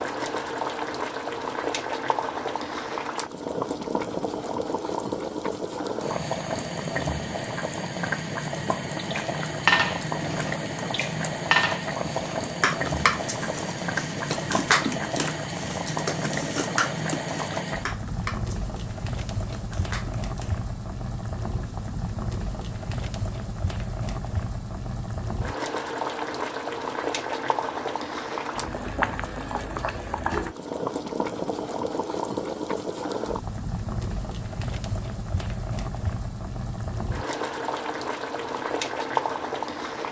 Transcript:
(no speech)